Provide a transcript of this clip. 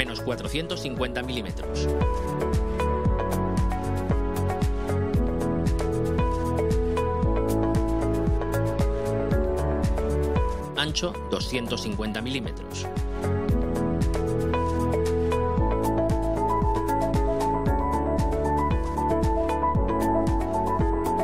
menos 450 milímetros. Ancho 250 milímetros.